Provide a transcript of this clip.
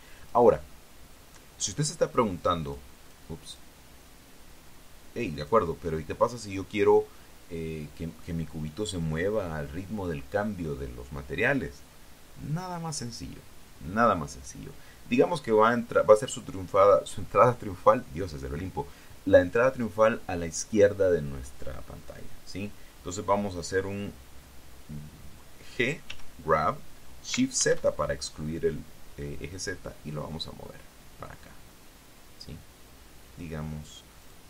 Ahora, si usted se está preguntando, de acuerdo, pero ¿y qué pasa si yo quiero que mi cubito se mueva al ritmo del cambio de los materiales? Nada más sencillo, nada más sencillo. Digamos que va a ser su entrada triunfal, Dios desde el Olimpo, la entrada triunfal a la izquierda de nuestra pantalla, ¿sí? Entonces vamos a hacer un G, grab, Shift Z para excluir el eje Z y lo vamos a mover para acá, ¿sí? Digamos